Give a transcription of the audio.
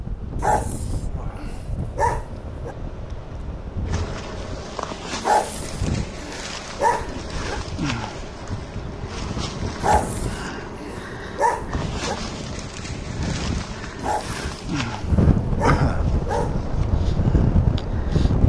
(no speech)